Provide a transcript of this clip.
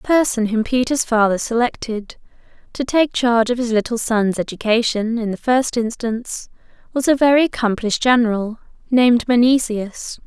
person whom Peter's father selected to take charge of his little son's education in the first instance was a very accomplished general named Menesius.